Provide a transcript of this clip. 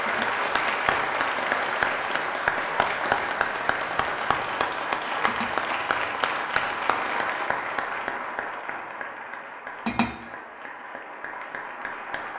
(no speech)